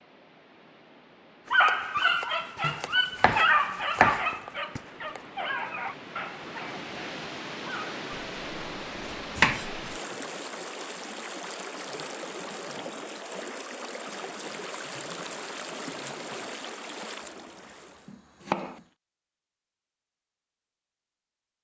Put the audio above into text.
(no speech)